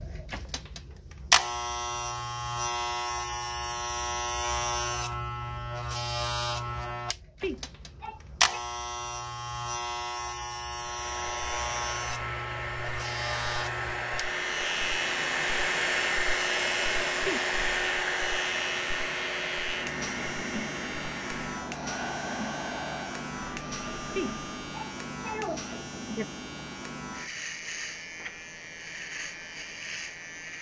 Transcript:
Yep.